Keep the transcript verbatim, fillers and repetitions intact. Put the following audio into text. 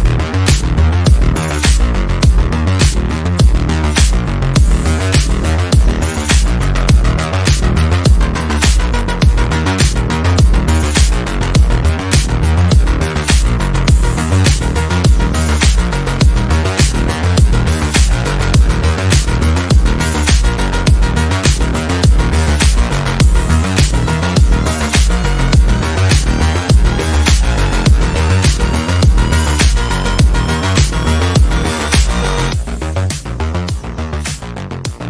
(no speech)